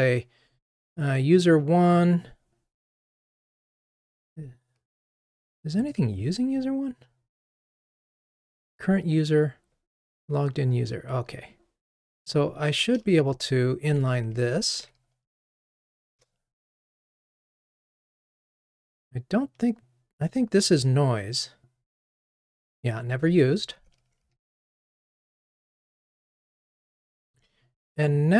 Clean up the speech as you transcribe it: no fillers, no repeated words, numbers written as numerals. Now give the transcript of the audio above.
say user 1. Is anything using user 1? Current user, logged in user. Okay. So I should be able to inline this. I think this is noise. Yeah, never used. And